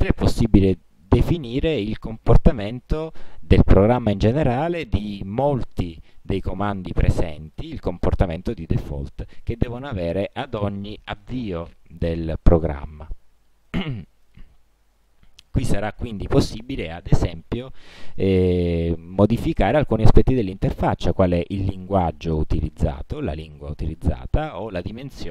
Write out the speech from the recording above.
inoltre è possibile definire il comportamento del programma in generale, di molti dei comandi presenti, il comportamento di default che devono avere ad ogni avvio del programma. Qui sarà quindi possibile, ad esempio, modificare alcuni aspetti dell'interfaccia, qual è il linguaggio utilizzato, la lingua utilizzata o la dimensione